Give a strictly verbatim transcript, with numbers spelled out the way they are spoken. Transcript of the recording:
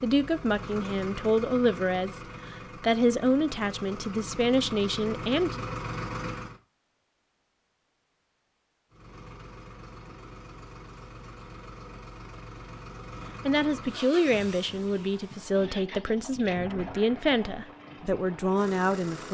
The Duke of Buckingham told Olivarez that his own attachment to the Spanish nation and and that his peculiar ambition would be to facilitate the prince's marriage with the Infanta. That were drawn out in the